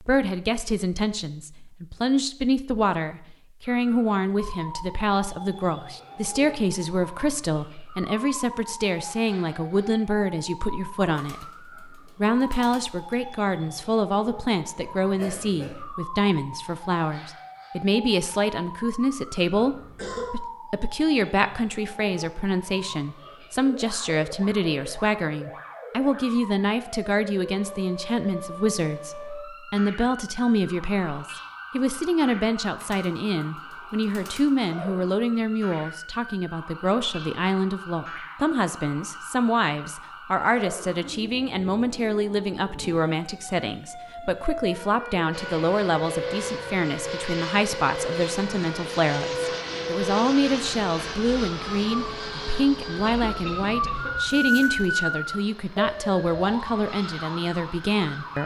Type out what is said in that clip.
Bert had guessed his intentions and plunged beneath the water, carrying Houarn with him to the palace of the Grosch. The staircases were of crystal, and every separate stair sang like a woodland bird as you put your foot on it. Round the palace were great gardens full of all the plants that grow in the sea, with diamonds for flowers. It may be a slight uncouthness at table, a peculiar backcountry phrase or pronunciation, some gesture of timidity or swaggering. I will give you the knife to guard you against the enchantments of wizards, and the bell to tell me of your perils. He was sitting on a bench outside an inn when he heard two men who were loading their mules talking about the Grosch of the island of Loch. Some husbands, some wives, are artists at achieving and momentarily living up to romantic settings, but quickly flop down to the lower levels of decent fairness between the high spots of their sentimental flare-ups. It was all made of shells, blue and green, pink and lilac and white, shading into each other till you could not tell where one color ended and the other began.